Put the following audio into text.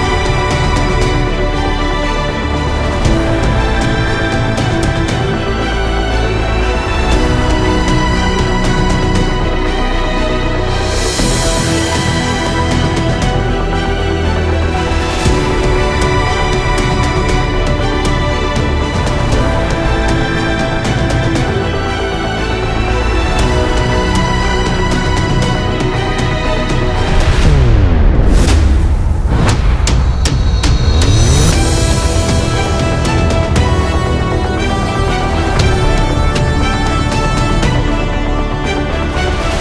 (no speech)